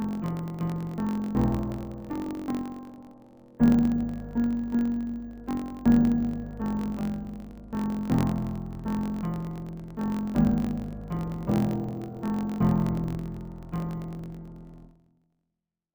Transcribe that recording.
(no speech)